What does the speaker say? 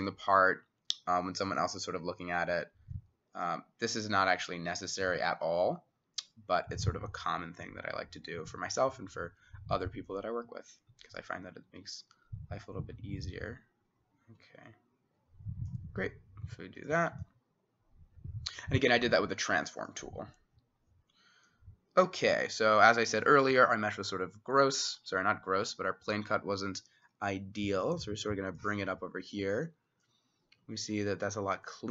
the part when someone else is sort of looking at it. This is not actually necessary at all, but it's sort of a common thing that I like to do for myself and for other people that I work with, because I find that it makes life a little bit easier. Okay, great. So we do that. And again, I did that with the transform tool. Okay, so as I said earlier, our mesh was sort of gross. Sorry, not gross, but our plane cut wasn't ideal. So we're sort of going to bring it up over here. We see that that's a lot cleaner.